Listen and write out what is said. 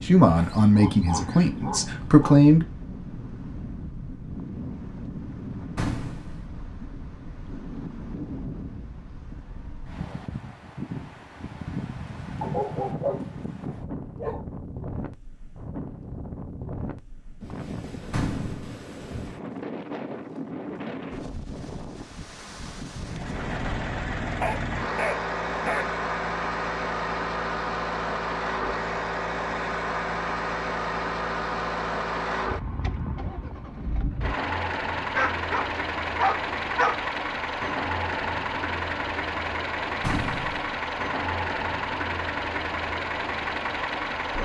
Schumann, on making his acquaintance, proclaimed,